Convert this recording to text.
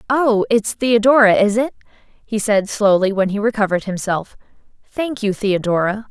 "Oh, it's Theodora, is it?" he said slowly when he recovered himself. "Thank you, Theodora.